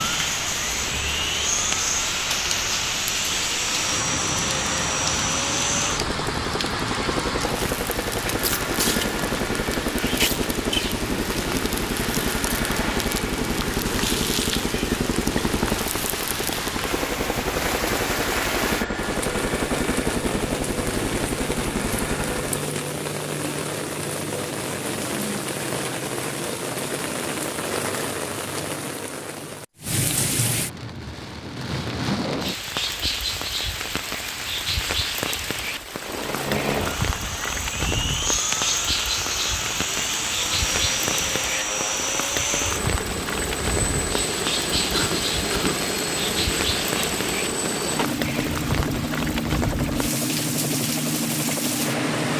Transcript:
(no speech)